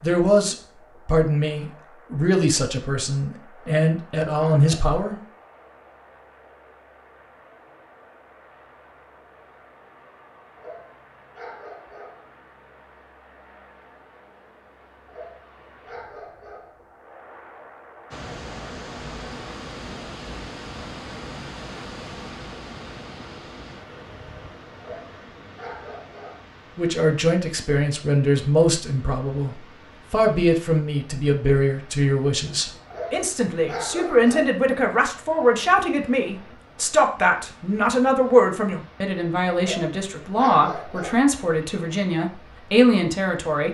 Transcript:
There was, pardon me, really such a person, and at all in his power? Which our joint experience renders most improbable. Far be it from me to be a barrier to your wishes. Instantly, Superintendent Whitaker rushed forward, shouting at me, "Stop that! Not another word from you!" Committed in violation of district law, were transported to Virginia, alien territory,